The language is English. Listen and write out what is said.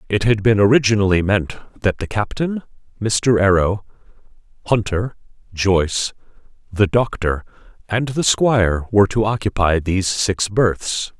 It had been originally meant that the captain, Mr. Arrow, Hunter, Joyce, the doctor, and the squire were to occupy these 6 berths.